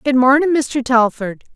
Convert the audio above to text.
Good morning, Mr. Telford.